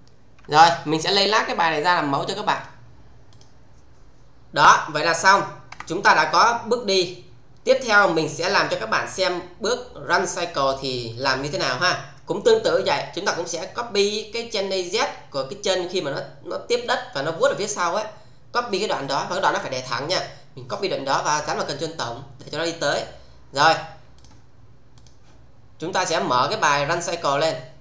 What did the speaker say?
Rồi mình sẽ lấy lát cái bài này ra làm mẫu cho các bạn. Đó, vậy là xong. Chúng ta đã có bước đi. Tiếp theo mình sẽ làm cho các bạn xem bước run cycle thì làm như thế nào ha. Cũng tương tự vậy, chúng ta cũng sẽ copy cái chân AZ của cái chân khi mà nó tiếp đất và nó vuốt ở phía sau ấy. Copy cái đoạn đó, và cái đoạn nó phải để thẳng nha. Mình copy đoạn đó và dán vào Ctrl tổng để cho nó đi tới. Rồi. Chúng ta sẽ mở cái bài run cycle lên.